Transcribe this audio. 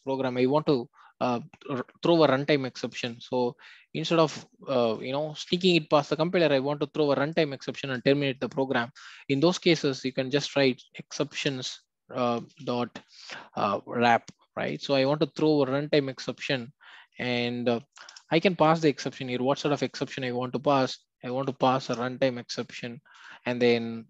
program, I want to throw a runtime exception. So instead of sneaking it past the compiler, I want to throw a runtime exception and terminate the program. In those cases, you can just write exceptions dot wrap, right? So I want to throw a runtime exception, and I can pass the exception here. What sort of exception I want to pass? I want to pass a runtime exception, and then